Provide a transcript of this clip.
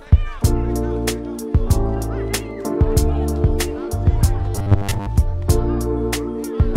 (no speech)